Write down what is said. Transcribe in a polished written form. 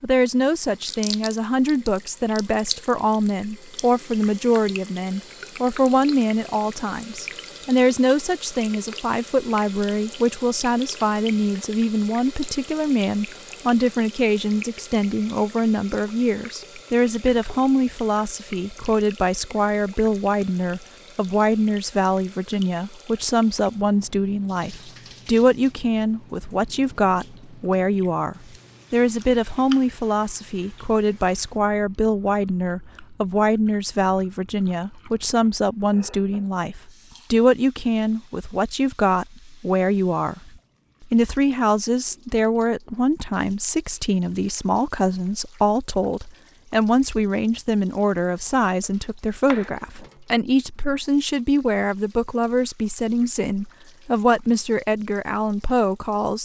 There is no such thing as 100 books that are best for all men, or for the majority of men, or for one man at all times; and there is no such thing as a 5-foot library which will satisfy the needs of even one particular man on different occasions extending over a number of years. There is a bit of homely philosophy quoted by Squire Bill Widener of Widener's Valley, Virginia, which sums up one's duty in life: "Do what you can with what you've got, where you are." There is a bit of homely philosophy quoted by Squire Bill Widener of Widener's Valley, Virginia, which sums up one's duty in life: "Do what you can with what you've got, where you are." In the 3 houses there were at one time 16 of these small cousins, all told, and once we ranged them in order of size and took their photograph. And each person should beware of the book lover's besetting sin of what Mr. Edgar Allan Poe calls